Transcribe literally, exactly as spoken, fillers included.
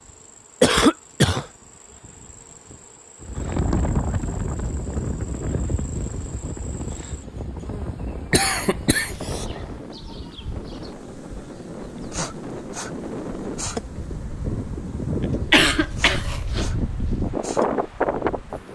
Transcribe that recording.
(no speech)